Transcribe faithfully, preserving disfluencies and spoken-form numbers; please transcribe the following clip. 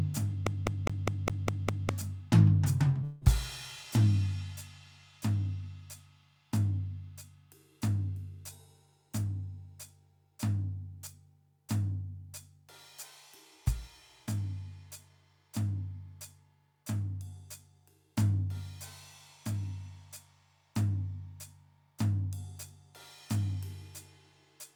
(no speech)